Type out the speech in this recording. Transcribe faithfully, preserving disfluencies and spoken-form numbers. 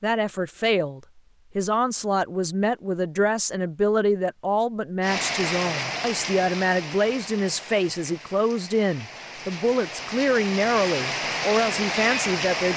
That effort failed. His onslaught was met with address and ability that all but matched his own. Twice the automatic blazed in his face as he closed in, the bullets clearing narrowly, or else he fancied that their